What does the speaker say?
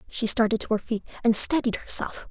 She started to her feet and steadied herself.